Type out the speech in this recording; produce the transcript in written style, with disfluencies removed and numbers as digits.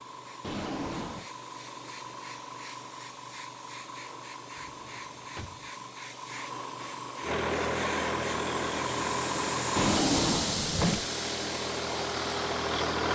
(no speech)